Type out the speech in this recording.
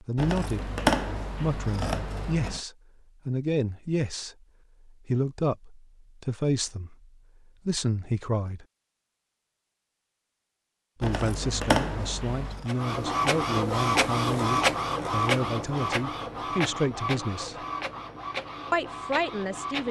Then he nodded, muttering, "Yes," and again, "Yes." He looked up, to face them. "Listen," he cried. Don Francisco, a slight, nervous, elderly man of high age, and rare vitality, came straight to business. "Quite frightened that Stephen